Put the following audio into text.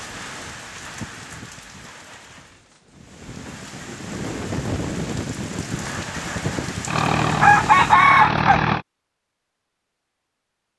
(no speech)